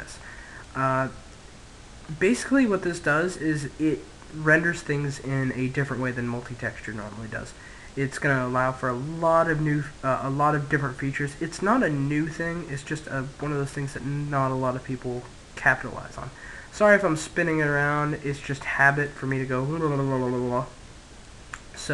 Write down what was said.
Basically what this does is it renders things in a different way than multi-texture normally does. It's going to allow for a lot of different features. It's not a new thing, it's just one of those things that not a lot of people capitalize on. Sorry if I'm spinning it around, it's just habit for me to go